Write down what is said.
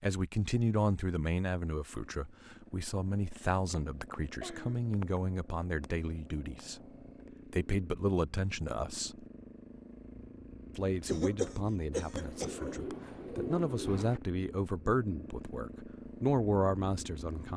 As we continued on through the main avenue of Phutra, we saw many thousand of the creatures coming and going upon their daily duties. They paid but little attention to us. Slaves who waited upon the inhabitants of Phutra, that none of us was apt to be overburdened with work, nor were our masters unconscious.